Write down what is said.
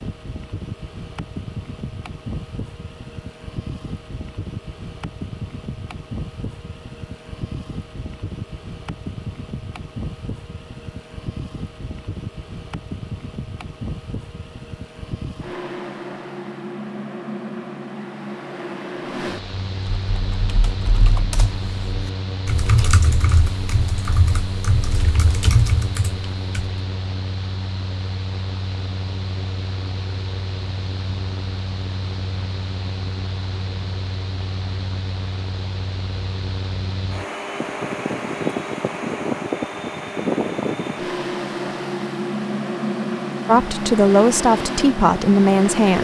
Dropped to the lowest oft teapot in the man's hand.